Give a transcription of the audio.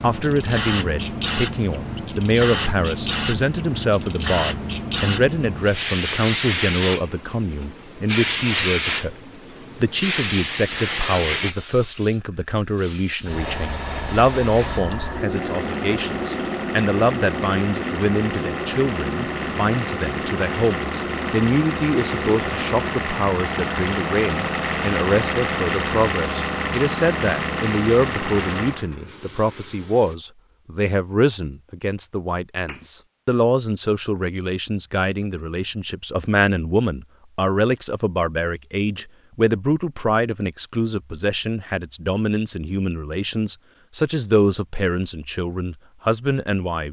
After it had been read, Pétion, the mayor of Paris, presented himself at the bar and read an address from the Council General of the Commune, in which these words occur. The chief of the executive power is the first link of the counter-revolutionary chain. Love in all forms has its obligations, and the love that binds women to their children binds them to their homes. Their nudity is supposed to shock the powers that bring the rain and arrest their further progress. It is said that, in the year before the mutiny, the prophecy was, "They have risen against the white ants." The laws and social regulations guiding the relationships of man and woman are relics of a barbaric age where the brutal pride of an exclusive possession had its dominance in human relations, such as those of parents and children, husband and wife,